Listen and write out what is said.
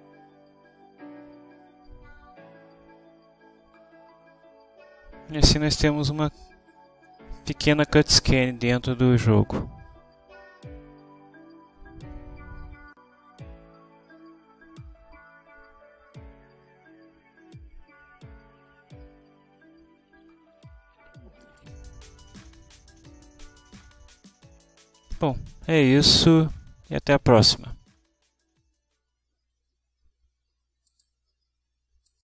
E assim nós temos uma pequena cutscene dentro do jogo. Bom, é isso e até a próxima.